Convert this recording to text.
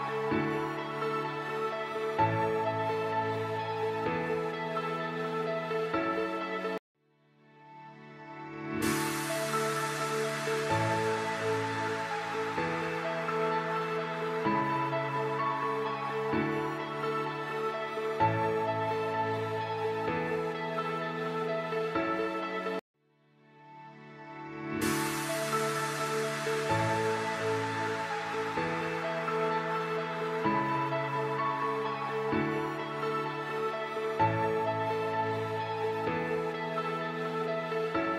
(no speech)